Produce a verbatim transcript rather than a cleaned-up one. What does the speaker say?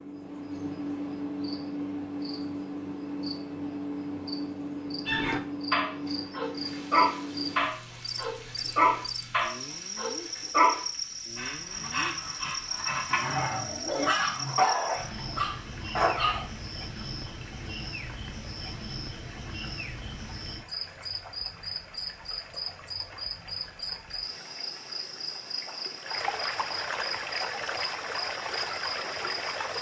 (no speech)